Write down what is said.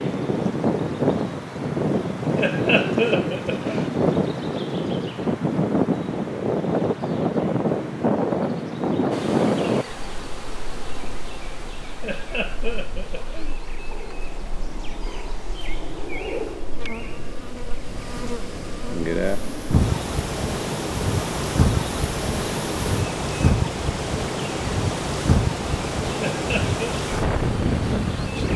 Get out.